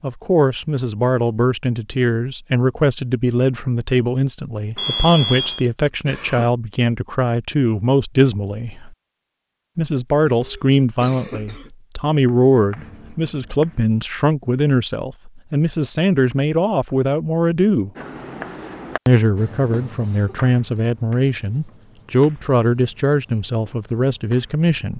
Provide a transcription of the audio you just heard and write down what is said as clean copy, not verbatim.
Of course, Mrs. Bartle burst into tears and requested to be led from the table instantly, upon which the affectionate child began to cry too, most dismally. Mrs. Bartle screamed violently. Tommy roared. Mrs. Clubpin shrunk within herself, and Mrs. Sanders made off without more ado. Measure recovered from their trance of admiration, Job Trotter discharged himself of the rest of his commission,